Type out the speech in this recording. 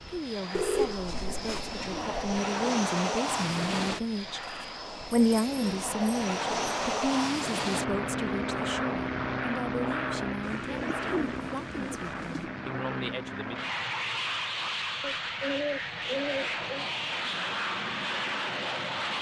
Helio has several of these boats which are kept in little rooms in the basement around the village. When the island is submerged, the queen uses these boats to reach the shore, and I believe she now intends to keep the flatmates with them. Along the edge of the middle.